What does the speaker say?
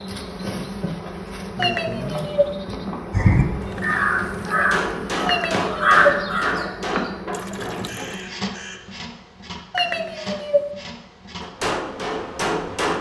(no speech)